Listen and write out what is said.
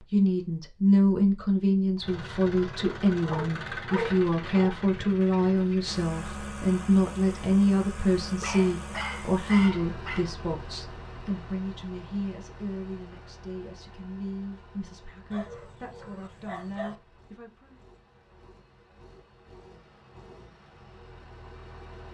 You needn't. No inconvenience will follow to anyone if you are careful to rely on yourself and not let any other person see or handle this box. And bring it to me here as early the next day as you can leave, Mrs. Packard. That's what I've done now. If I